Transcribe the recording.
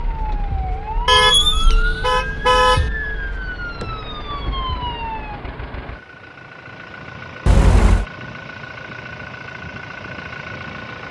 (no speech)